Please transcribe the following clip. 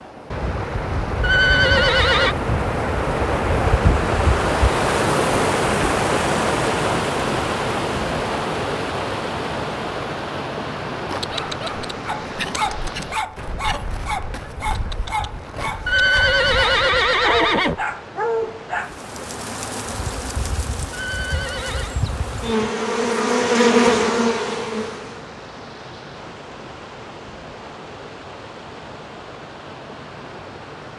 (no speech)